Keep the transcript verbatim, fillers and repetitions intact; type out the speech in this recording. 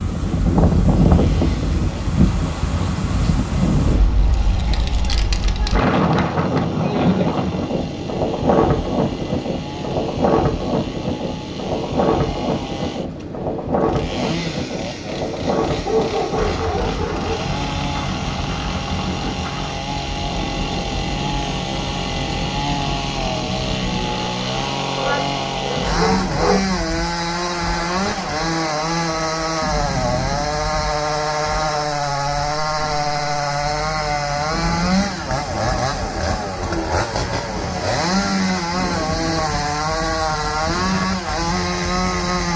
(no speech)